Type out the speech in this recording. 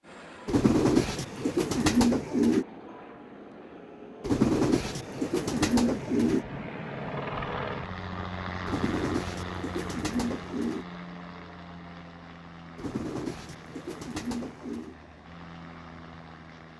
(no speech)